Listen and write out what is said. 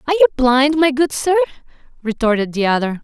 "Are you blind, my good sir?" retorted the other.